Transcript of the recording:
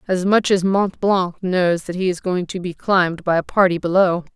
as much as Mont Blanc knows that he is going to be climbed by a party below.